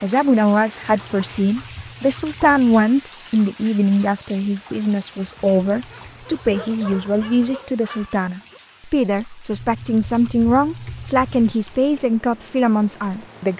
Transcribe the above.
As Abu Nawas had foreseen, the Sultan went in the evening after his business was over to pay his usual visit to the Sultana. Peter, suspecting something wrong, slackened his pace and caught Philamon's arm. The